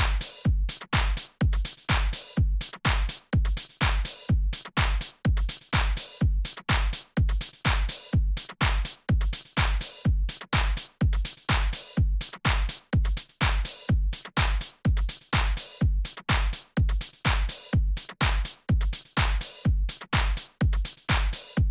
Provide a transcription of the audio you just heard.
(no speech)